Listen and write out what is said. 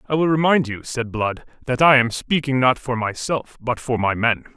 "I will remind you," said Blood, "that I am speaking not for myself, but for my men."